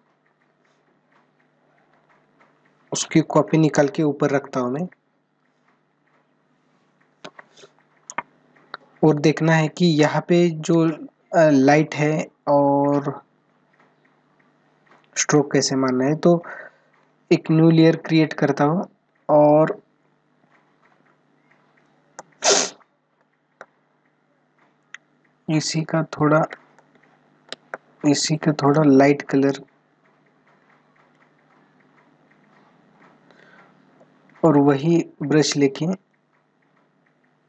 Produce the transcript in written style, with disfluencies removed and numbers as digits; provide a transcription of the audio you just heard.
उसकी कॉपी निकाल के ऊपर रखता हूँ मैं। और देखना है कि यहाँ पे जो लाइट है और स्ट्रोक कैसे मारना है। तो एक न्यू लेयर क्रिएट करता हूँ और इसी का थोड़ा लाइट कलर और वही ब्रश लेके